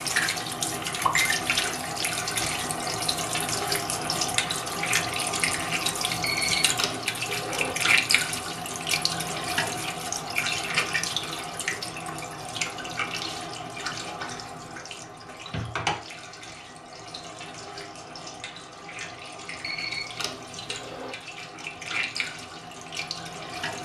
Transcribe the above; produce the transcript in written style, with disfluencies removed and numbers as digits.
(no speech)